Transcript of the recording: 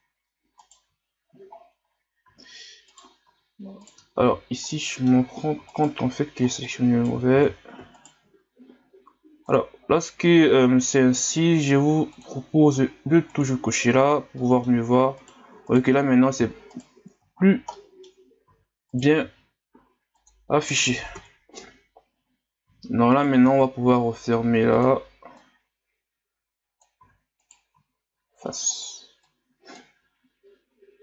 Alors ici je me rends compte en fait que les sélectionné mauvais. Alors lorsque c'est ainsi, je vous propose de toujours cocher là pour pouvoir mieux voir. Vous voyez que là maintenant c'est plus bien affiché. Non, là maintenant on va pouvoir refermer là. Face.